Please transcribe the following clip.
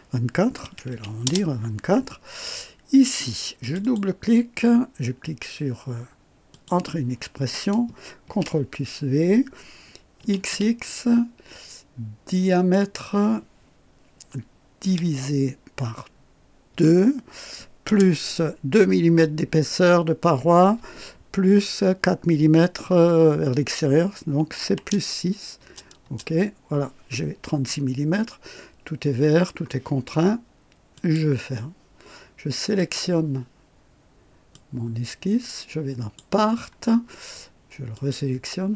24, je vais l'arrondir à 24. Ici, je double-clique, je clique sur entrer une expression, CTRL plus V, XX, diamètre divisé par 2, plus 2 mm d'épaisseur de paroi, plus 4 mm vers l'extérieur, donc c'est plus 6. Ok, voilà, j'ai 36 mm, tout est vert, tout est contraint, je ferme. Je sélectionne mon esquisse, je vais dans Part, je le resélectionne,